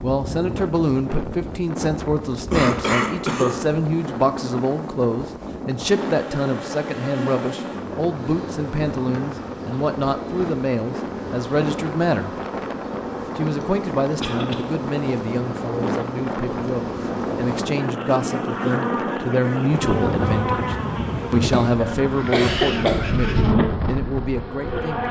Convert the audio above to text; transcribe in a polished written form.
Well, Senator Balloon put 15 cents worth of stamps on each of those 7 huge boxes of old clothes, and shipped that ton of second-hand rubbish, old boots and pantaloons and what not, through the mails, as registered matter. She was acquainted by this time with a good many of the young fellows of newspaper rows, and exchanged gossip with them to their mutual advantage. We shall have a favorable report by the committee, and it will be a great thing to